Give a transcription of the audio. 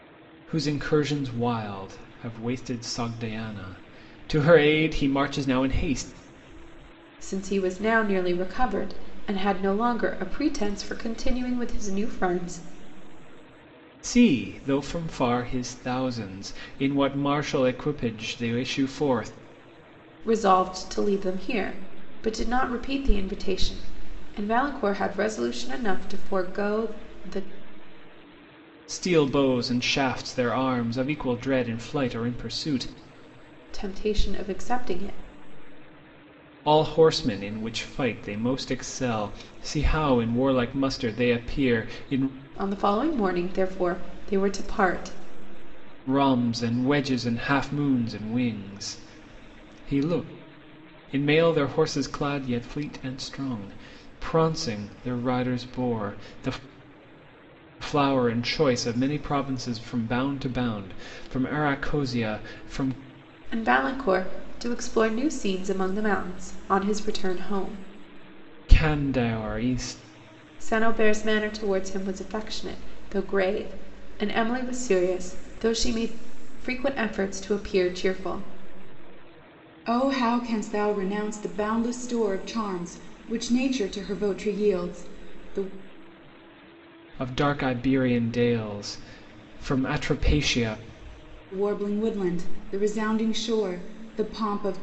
whose incursions wild Have wasted Sogdiana. To her aid He marches now in haste, since he was now nearly recovered, and had no longer a pretence for continuing with his new friends. See, though from far his thousands, in what martial equipage they issue forth, resolved to leave them here, but did not repeat the invitation, and Valancourt had resolution enough to forego the steel bows and shafts their arms, of equal dread in flight or in pursuit, temptation of accepting it. All horsemen in which fight they most excel, see how in warlike muster they appear. On the following morning, therefore, they were to part. Rhombs and wedges and half-moons and wings. He looked. In mail their horses clad, yet fleet and strong, prancing their riders bore, the flower and choice of many provinces from bound to bound, from Arachosia, from and Valancourt to explore new scenes among the mountains, on his return home. Candaor east. St. Aubert's manner towards him was affectionate, though grave, and Emily was serious, though she made frequent efforts to appear cheerful. Oh, how canst thou renounce the boundless store of charms which nature to her votary yields, of dark Iberian dales, from Atropatia, warbling woodland, the resounding shore, the pomp of